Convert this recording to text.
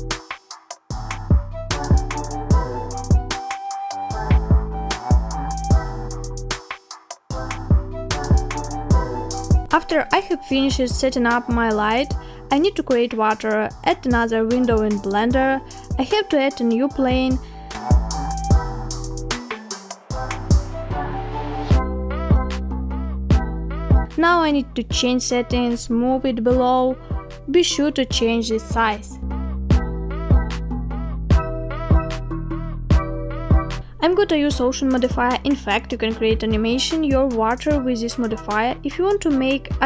After I have finished setting up my light, I need to create water, add another window in Blender, I have to add a new plane, now I need to change settings, move it below, be sure to change the size. I'm going to use Ocean modifier. In fact, you can create animation your water with this modifier. If you want to make